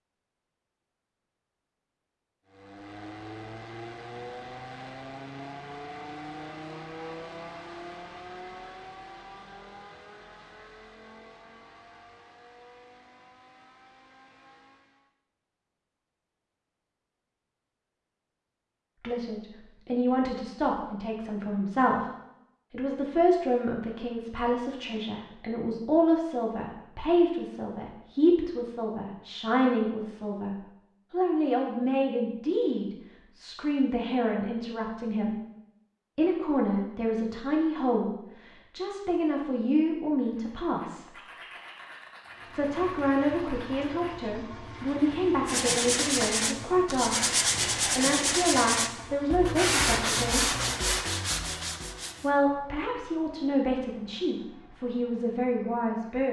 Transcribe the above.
Glittered, and he wanted to stop and take some for himself. It was the first room of the king's palace of treasure, and it was all of silver, paved with silver, heaped with silver, shining with silver. "Lonely old maid, indeed!" screamed the heron, interrupting him. "In a corner there is a tiny hole, just big enough for you or me to pass." So Tuck ran over quickly and helped her, and when he came back with the little room, it was quite dark, and as to a light, there was no hope of such a thing. Well, perhaps he ought to know better than she, for he was a very wise bird.